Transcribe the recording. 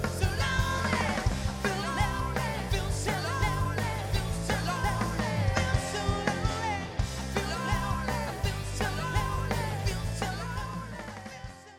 (no speech)